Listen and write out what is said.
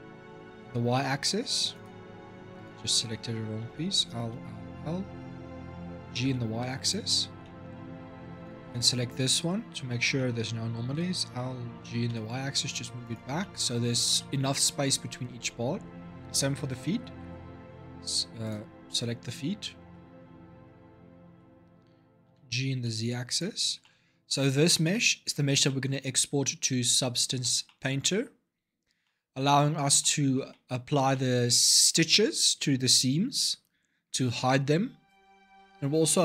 the y-axis. Just selected the wrong piece. L. G in the y-axis. And select this one to make sure there's no anomalies. L, G in the y-axis, just move it back so there's enough space between each board. Same for the feet. Select the feet. G in the z-axis. So this mesh is the mesh that we're going to export to Substance Painter, allowing us to apply the stitches to the seams to hide them. And we'll also